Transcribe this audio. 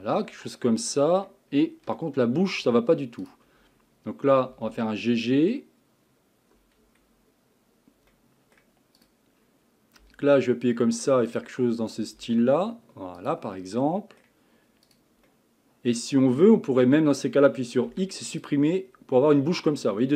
Voilà, quelque chose comme ça. Et par contre, la bouche, ça va pas du tout. Donc là, on va faire un GG. Donc là, je vais appuyer comme ça et faire quelque chose dans ce style-là. Voilà, par exemple. Et si on veut, on pourrait même dans ces cas-là appuyer sur X et supprimer pour avoir une bouche comme ça. Vous voyez,